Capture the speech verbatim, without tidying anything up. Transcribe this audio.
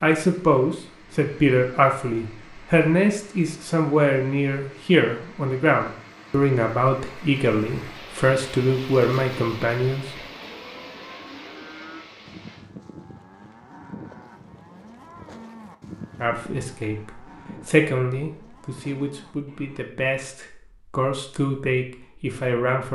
"I suppose," said Peter artfully, "her nest is somewhere near here on the ground." Peering about eagerly, first to look where my companions have escaped. Secondly, to see which would be the best course to take if I ran for